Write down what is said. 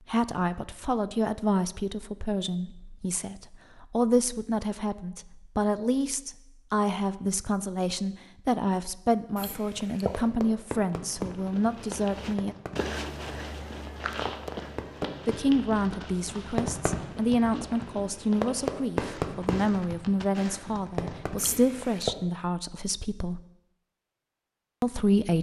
"Had I but followed your advice, beautiful Persian," he said, "all this would not have happened, but at least I have this consolation, that I have spent my fortune in the company of friends who will not desert me." The king granted these requests, and the announcement caused universal grief, for the memory of Noureddin's father was still fresh in the hearts of his people. 3